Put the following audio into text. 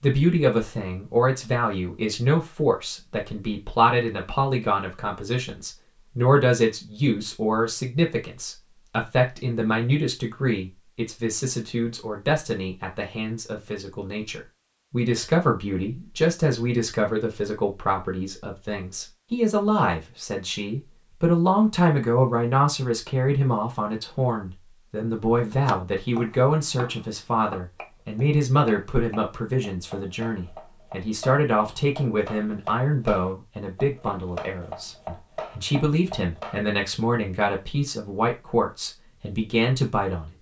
The beauty of a thing or its value is no force that can be plotted in a polygon of compositions, nor does its use or significance affect in the minutest degree its vicissitudes or destiny at the hands of physical nature. We discover beauty just as we discover the physical properties of things. "He is alive," said she, "but a long time ago a rhinoceros carried him off on its horn." Then the boy vowed that he would go in search of his father, and made his mother put him up provisions for the journey. And he started off, taking with him an iron bow and a big bundle of arrows. And she believed him, and the next morning got a piece of white quartz and began to bite on it.